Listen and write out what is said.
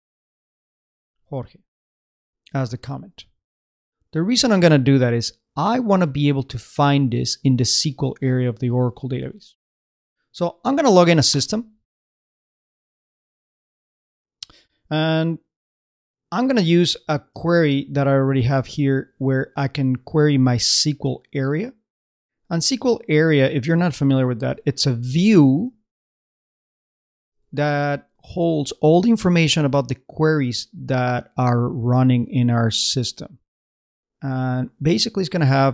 Jorge as the comment. The reason I'm going to do that is I want to be able to find this in the SQL area of the Oracle database. So I'm going to log in a system. And I'm going to use a query that I already have here where I can query my SQL area. And SQL area, if you're not familiar with that, it's a view that holds all the information about the queries that are running in our system. And basically it's going to have